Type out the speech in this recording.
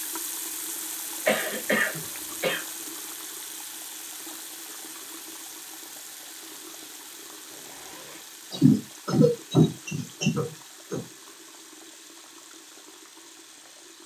(no speech)